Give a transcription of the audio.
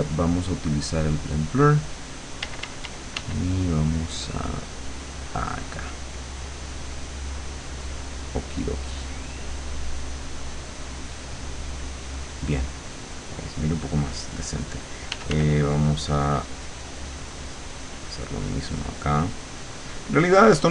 vamos a utilizar el blend blur y vamos a acá, okidoki. Bien, mira un poco más decente. Vamos a hacer lo mismo acá. En realidad esto